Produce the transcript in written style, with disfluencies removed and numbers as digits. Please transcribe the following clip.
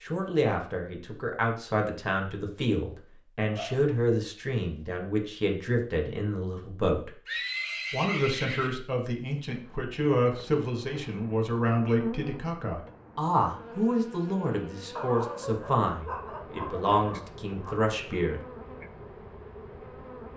Shortly after, he took her outside the town to the field, and showed her the stream down which he had drifted in the little boat. One of the centers of the ancient Quichua civilization was around Lake Titicaca. Ah, who is the lord of this forest so fine? It belongs to King Thrushbeard.